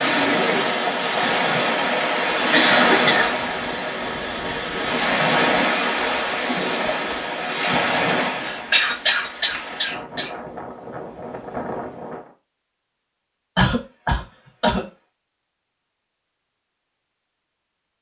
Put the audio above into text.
(no speech)